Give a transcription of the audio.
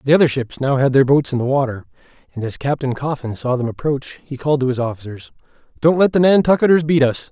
The other ships now had their boats in the water, and as Captain Coffin saw them approach, he called to his officers, "Don't let the Nantucketers beat us."